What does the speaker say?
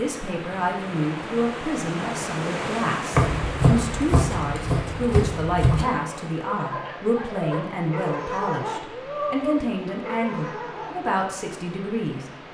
This paper I viewed through a prism of solid glass, whose two sides, through which the light passed to the eye, were plain and well polished, and contained an angle of about 60 degrees,